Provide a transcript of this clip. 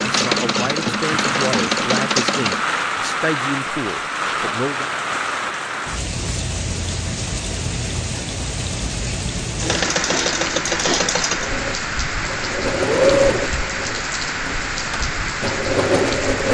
a wide expanse of water, black as ink, a Stygian pool, but no...